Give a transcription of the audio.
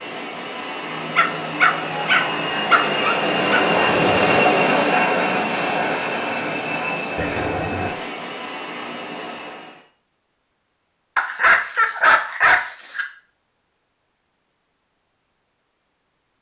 (no speech)